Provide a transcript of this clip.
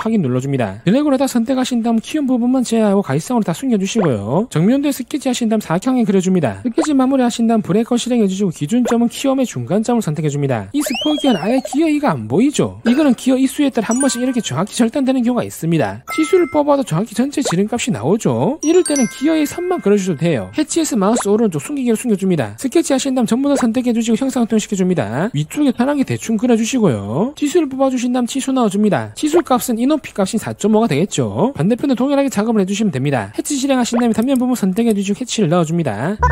확인 눌러줍니다. 드래그로 다 선택하신 다음 키운 부분만 제외하고 가이성으로 다 숨겨주시고요. 정면도에 스케치 하신 다음 사각형에 그려줍니다. 스케치 마무리 하신 다음 브레이커 실행해주시고 기준점은 키움의 중간점을 선택해줍니다. 이 스포기는 아예 기어 2가 안 보이죠? 이거는 기어 2 수에 따라 한 번씩 이렇게 정확히 절단되는 경우가 있습니다. 치수를 뽑아도 정확히 전체 지름값이 나오죠? 이럴 때는 기어 2 선만 그려주셔도 돼요. 해치에서 마우스 오른쪽 숨기기를 숨겨줍니다. 스케치 하신 다음 전부 다 선택해주시고 형상 활동시켜줍니다. 위쪽에 편하게 대충 그려주시고요. 치수를 뽑아주신 다음 치수 넣어줍니다. 치수 값은 이 높이 값이 4.5가 되겠죠? 반대편도 동일하게 작업을 해주시면 됩니다. 해치 실행하신 다음에 단면 부분 선택해주시고 해치를 넣어줍니다.